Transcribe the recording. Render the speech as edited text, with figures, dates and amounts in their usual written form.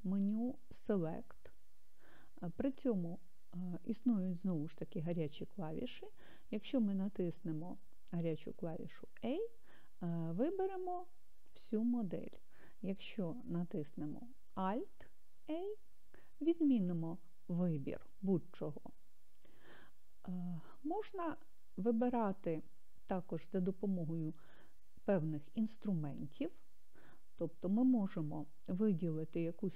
меню Select. При цьому існують знову ж таки гарячі клавіші. Якщо ми натиснемо гарячу клавішу A, виберемо всю модель. Якщо натиснемо Alt-A, відмінимо вибір будь-чого. Можна вибирати також за допомогою певних інструментів, тобто ми можемо виділити якусь